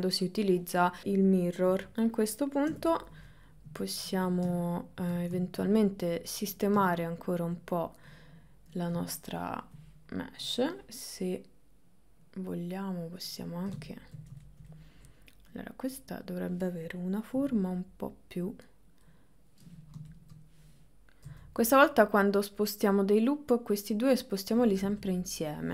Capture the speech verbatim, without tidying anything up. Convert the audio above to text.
si utilizza il mirror. A questo punto possiamo eh, eventualmente sistemare ancora un po' la nostra mesh. Se vogliamo possiamo anche, allora questa dovrebbe avere una forma un po' più, questa volta quando spostiamo dei loop, questi due spostiamoli sempre insieme.